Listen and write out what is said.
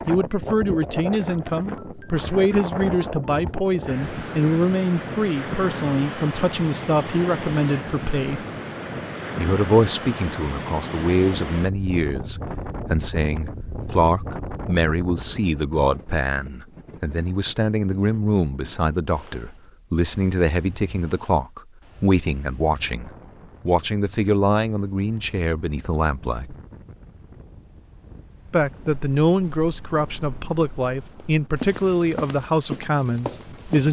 He would prefer to retain his income, persuade his readers to buy poison, and remain free personally from touching the stuff he recommended for pay. He heard a voice speaking to him across the waves of many years, and saying, "Clark, Mary will see the god Pan." And then he was standing in the grim room beside the doctor, listening to the heavy ticking of the clock, waiting and watching the figure lying on the green chair beneath the lamplight. That the known gross corruption of public life, and particularly of the House of Commons,